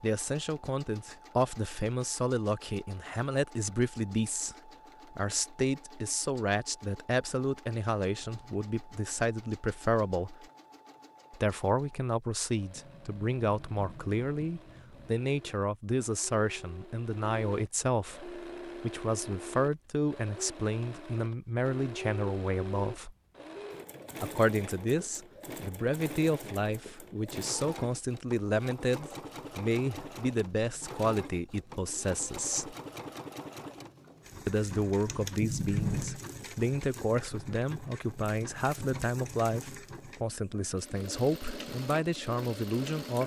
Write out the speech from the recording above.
The essential content of the famous soliloquy in Hamlet is briefly this: our state is so wretched that absolute annihilation would be decidedly preferable. Therefore, we can now proceed to bring out more clearly the nature of this assertion and denial itself, which was referred to and explained in a merely general way above. According to this, the brevity of life, which is so constantly lamented, may be the best quality it possesses. As the work of these beings, the intercourse with them occupies half the time of life, constantly sustains hope, and by the charm of illusion